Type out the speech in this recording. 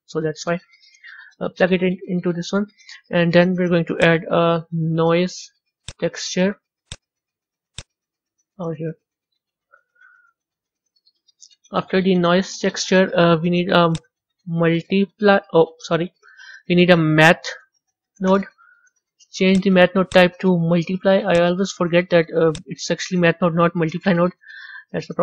so that's why plug it into this one. And then we're going to add a noise texture over here. After the noise texture, we need a we need a math node. Change the math node type to multiply. I always forget that it's actually math node, not multiply node. That's the problem.